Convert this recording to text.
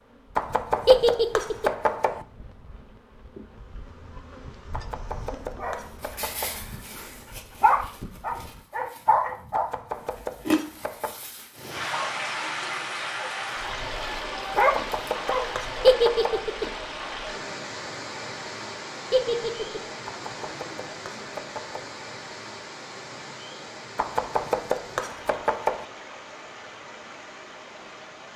(no speech)